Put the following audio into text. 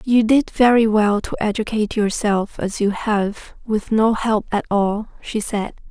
You did very well to educate yourself as you have, with no help at all, she said.